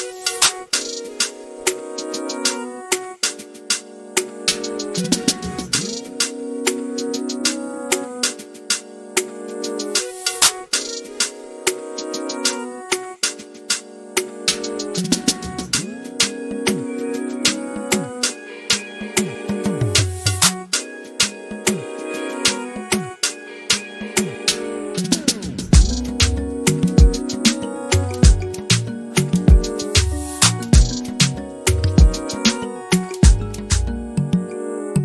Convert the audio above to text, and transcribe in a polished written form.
(no speech)